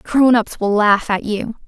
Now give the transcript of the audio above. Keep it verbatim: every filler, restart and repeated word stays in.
Grown-ups will laugh at you.